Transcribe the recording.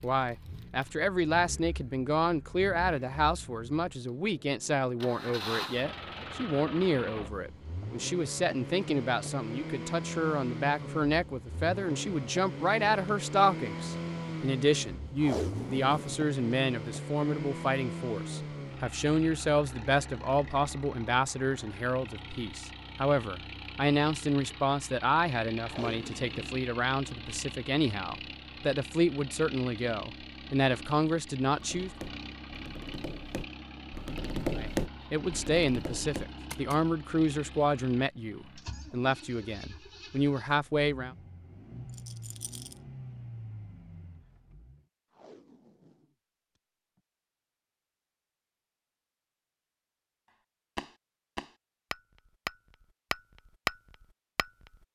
Why, after every last snake had been gone clear out of the house for as much as a week, Aunt Sally warn't over it yet. She warn't near over it. When she was settin' thinking about something, you could touch her on the back of her neck with a feather and she would jump right out of her stockings. In addition, you, the officers and men of this formidable fighting force, have shown yourselves the best of all possible ambassadors and heralds of peace. However, I announced in response that I had enough money to take the fleet around to the Pacific anyhow, that the fleet would certainly go, and that if Congress did not choose, it would stay in the Pacific. The armored cruiser squadron met you and left you again when you were halfway around.